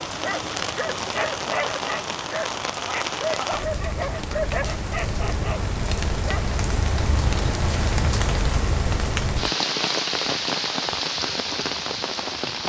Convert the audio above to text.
(no speech)